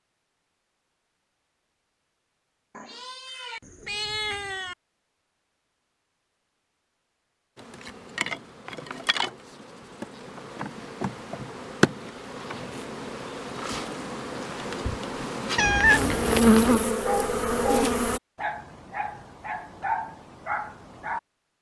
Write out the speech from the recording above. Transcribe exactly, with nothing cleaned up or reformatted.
(no speech)